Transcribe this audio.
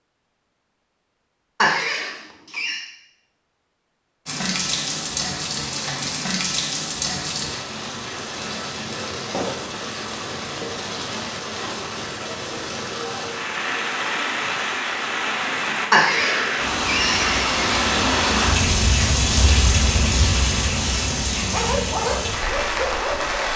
(no speech)